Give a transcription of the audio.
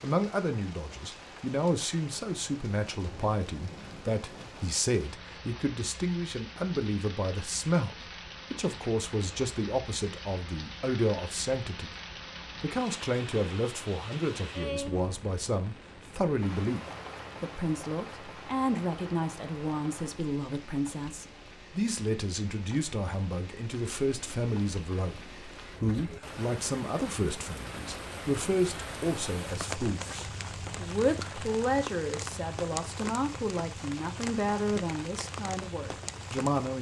Among other new dodges, he now assumed so supernatural a piety that, he said, he could distinguish an unbeliever by the smell, which of course was just the opposite of the odour of sanctity. The Count's claim to have lived for hundreds of years was, by some, thoroughly believed. The prince looked and recognized at once his beloved princess. These letters introduced our humbug into the first families of Rome, who, like some other first families, were first also as fools. With pleasure, said Belostoma, who liked nothing better than this kind of work. Germano